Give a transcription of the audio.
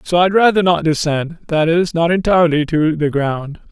So I'd rather not descend, that is, not entirely to the ground.